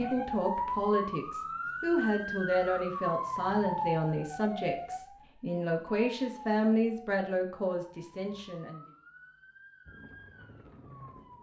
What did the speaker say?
People talked politics, who had till then only felt silently on these subjects. In loquacious families, Bradlaugh caused dissension and